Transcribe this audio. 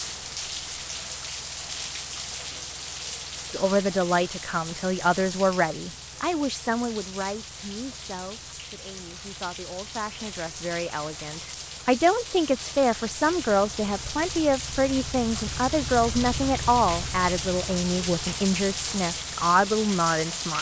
over the delight to come till the others were ready. I wish someone would write to me so, said Amy, who thought the old-fashioned dress very elegant. I don't think it's fair for some girls to have plenty of pretty things and other girls nothing at all, added little Amy with an injured sniff, an odd little nod and smile.